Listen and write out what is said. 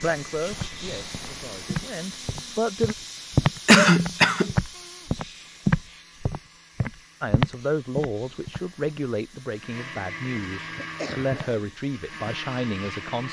Frankfurt? Yes, that's right. When? But the science of those laws which should regulate the breaking of bad news, to let her retrieve it by shining as a constant.